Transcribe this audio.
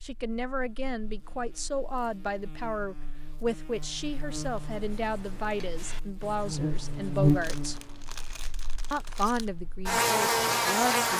She could never again be quite so awed by the power with which she herself had endowed the Vidas and Blausers and Bogarts. Not fond of the green forest, loved the